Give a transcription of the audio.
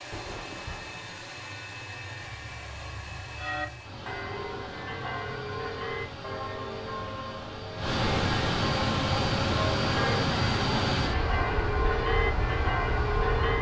(no speech)